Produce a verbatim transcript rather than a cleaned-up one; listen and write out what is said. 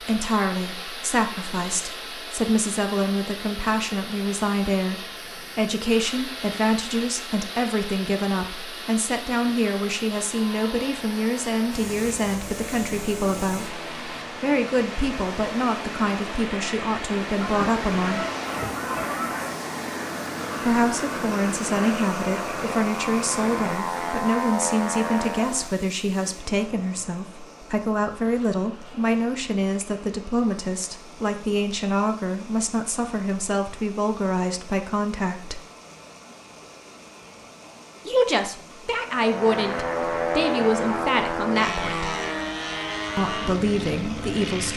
"Entirely sacrificed," said Missus Evelyn with a compassionately resigned air. "Education, advantages, and everything given up, and set down here where she has seen nobody from year's end to year's end but the country people about. Very good people, but not the kind of people she ought to have been brought up among. Her house at Florence is uninhabited, the furniture is sold off, but no one seems even to guess whither she has betaken herself. I go out very little. My notion is that the diplomatist, like the ancient augur, must not suffer himself to be vulgarized by contact." "You just... that I wouldn't." Davy was emphatic on that point. Not believing the evil